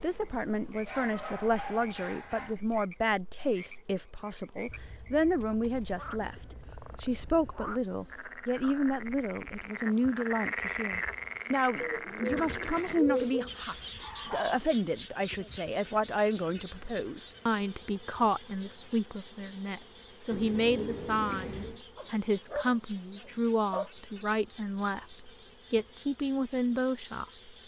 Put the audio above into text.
This apartment was furnished with less luxury, but with more bad taste, if possible, than the room we had just left. She spoke but little, yet even that little it was a new delight to hear. Now, you must promise me not to be huffed, offended, I should say, at what I am going to propose. To be caught in the sweep of their net. So he made the sign, and his company drew off to right and left, yet keeping within bowshot.